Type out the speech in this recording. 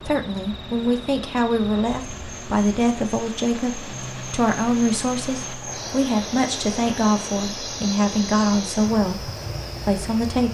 Certainly, when we think how we were left by the death of old Jacob to our own resources, we have much to thank God for in having got on so well. Place on the table.